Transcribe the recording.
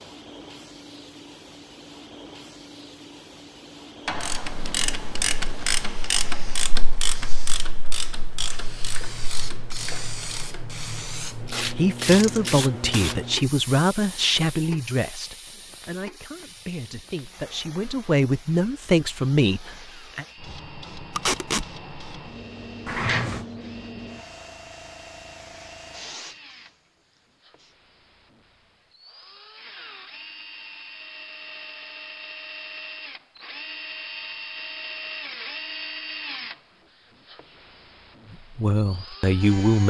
He further volunteered that she was rather shabbily dressed, and I can't bear to think that she went away with no thanks from me. Well, you will